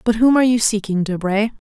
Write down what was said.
But whom are you seeking, Debray?